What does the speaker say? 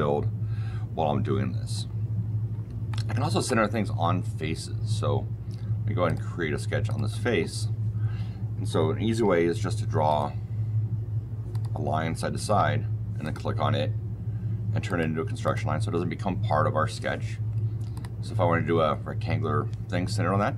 build while I'm doing this. I can also center things on faces. So let me go ahead and create a sketch on this face. And so an easy way is just to draw a line side to side and then click on it and turn it into a construction line so it doesn't become part of our sketch. So if I want to do a rectangular thing centered on that,